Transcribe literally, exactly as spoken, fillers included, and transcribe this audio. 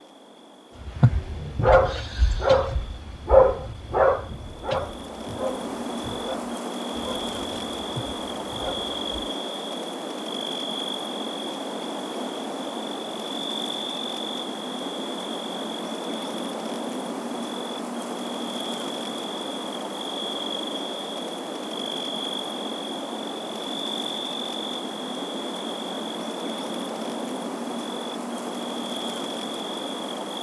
(no speech)